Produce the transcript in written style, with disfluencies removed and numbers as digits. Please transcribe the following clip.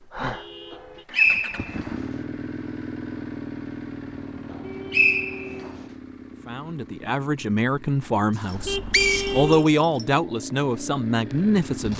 Found at the average American farmhouse. Although we all doubtless know of some magnificent